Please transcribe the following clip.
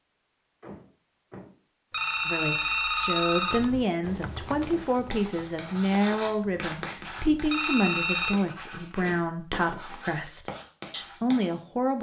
Beverly showed them the ends of 24 pieces of narrow ribbon peeping from under the delicately brown top crust. Only a horrible